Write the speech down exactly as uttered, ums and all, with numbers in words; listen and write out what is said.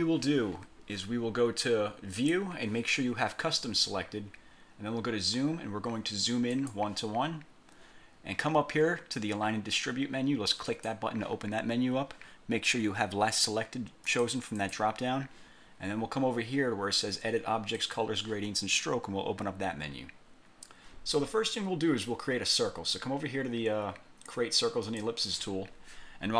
What we will do is we will go to View and make sure you have Custom selected, and then we'll go to Zoom and we're going to zoom in one to one and come up here to the Align and Distribute menu. Let's click that button to open that menu up. Make sure you have Last Selected chosen from that drop down, and then we'll come over here where it says Edit Objects, Colors, Gradients, and Stroke, and we'll open up that menu. So the first thing we'll do is we'll create a circle. So come over here to the uh, Create Circles and Ellipses tool, and